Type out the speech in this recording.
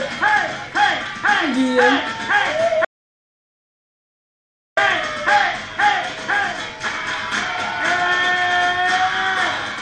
(no speech)